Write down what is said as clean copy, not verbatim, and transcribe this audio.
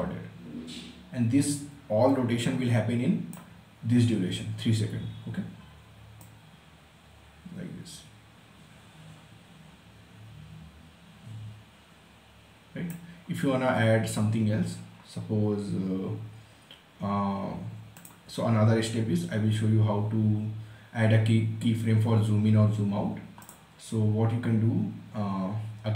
and this all rotation will happen in this duration, 3 seconds. Okay, like this, right? If you wanna add something else, suppose so another step is I will show you how to add a keyframe for zoom in or zoom out. So what you can do,